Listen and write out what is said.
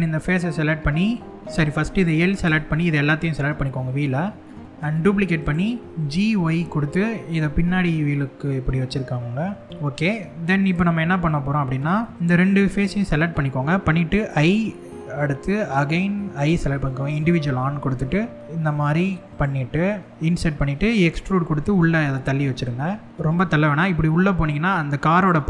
இந்த ஃபேஸை செலக்ட் பண்ணி சரி ஃபஸ்ட்டு இதை எல் செலக்ட் பண்ணி இது எல்லாத்தையும் செலக்ட் பண்ணிக்கோங்க வீலை அண்ட் டூப்ளிகேட் பண்ணி GY கொடுத்து இதை பின்னாடி வீலுக்கு இப்படி வச்சுருக்காங்க ஓகே தென் இப்போ நம்ம என்ன பண்ண போகிறோம் அப்படின்னா இந்த 2 ஃபேஸையும் செலக்ட் பண்ணிக்கோங்க பண்ணிவிட்டு I அடுத்து அகைன் I செலக்ட் பண்ணிக்கோங்க இண்டிவிஜுவல் ஆன் கொடுத்துட்டு இந்த மாதிரி பண்ணிவிட்டு இன்செர்ட் பண்ணிவிட்டு எக்ஸ்ட்ரூட் கொடுத்து உள்ளே அதை தள்ளி வச்சுருங்க ரொம்ப தள்ள வேணாம் இப்படி உள்ளே போனீங்கன்னா அந்த காரோட